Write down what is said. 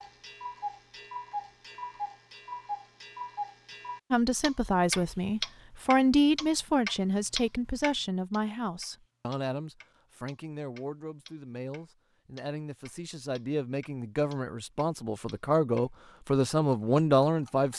Come to sympathize with me, for indeed misfortune has taken possession of my house. John Adams, franking their wardrobes through the mails, and adding the facetious idea of making the government responsible for the cargo for the sum of $1.05